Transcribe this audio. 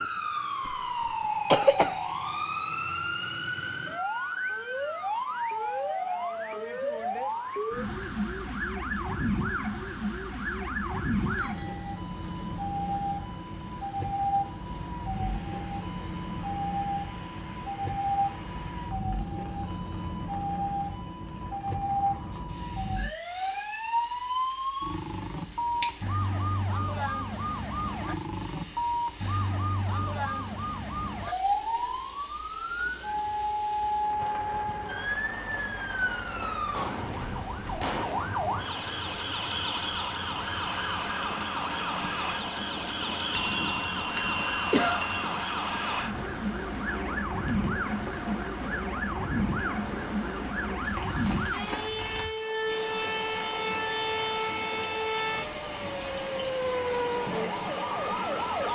(no speech)